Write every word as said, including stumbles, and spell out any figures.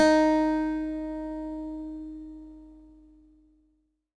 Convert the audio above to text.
(no speech)